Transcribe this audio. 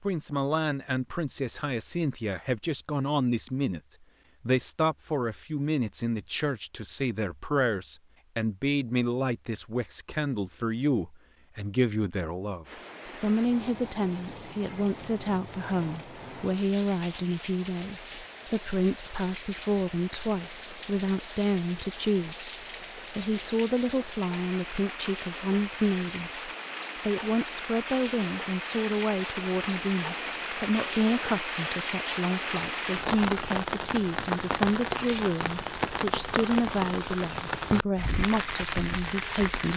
Prince Milan and Princess Hyacinthia have just gone on this minute. They stopped for a few minutes in the church to say their prayers, and bade me light this wax candle for you, and give you their love." Summoning his attendants, he at once set out for home, where he arrived in a few days. The prince passed before them twice, without daring to choose, but he saw the little fly on the pink cheek of one of the maidens. They at once spread their wings and soared away toward Medina, but not being accustomed to such long flights, they soon became fatigued and descended to a ruin which stood in a valley below, and breath mocked at him, and he hastened